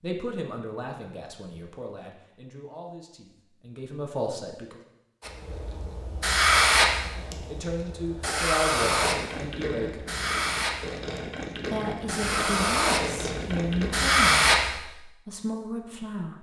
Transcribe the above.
They put him under laughing gas one year, poor lad, and drew all his teeth, and gave him a false set because it turned into loud and earache. There is a grass here in the corner, a small red flower.